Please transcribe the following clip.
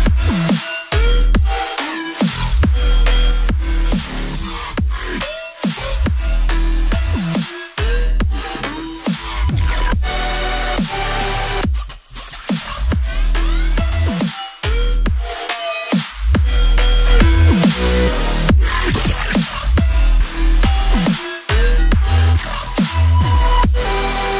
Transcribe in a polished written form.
(no speech)